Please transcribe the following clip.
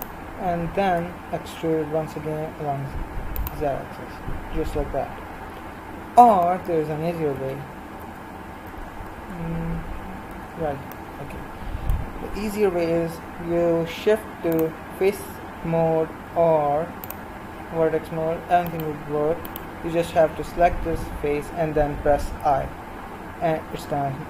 and then extrude once again along z-axis, just like that. Or there's an easier way. Right, okay. The easier way is you shift to face mode or vertex mode, anything would work. You just have to select this face and then press I, and it's done.